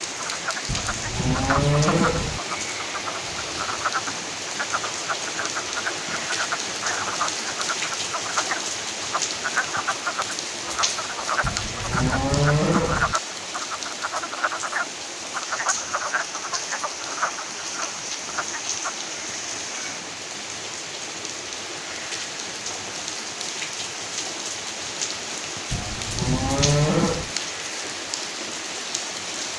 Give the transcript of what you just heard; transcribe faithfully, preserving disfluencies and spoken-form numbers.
(no speech)